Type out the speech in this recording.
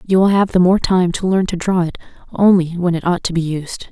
You will have the more time to learn to draw it only when it ought to be used.